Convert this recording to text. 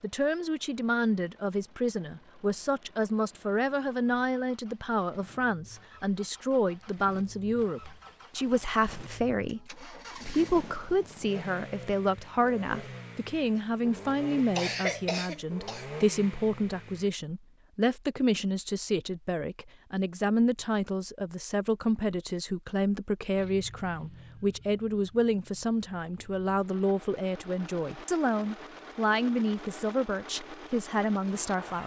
The terms which he demanded of his prisoner were such as must forever have annihilated the power of France and destroyed the balance of Europe. She was half fairy. People could see her if they looked hard enough. The king, having finally made, as he imagined, this important acquisition, left the commissioners to sit at Berwick and examine the titles of the several competitors who claimed the precarious crown, which Edward was willing for some time to allow the lawful heir to enjoy. Alone, lying beneath the silver birch, his head among the starflowers.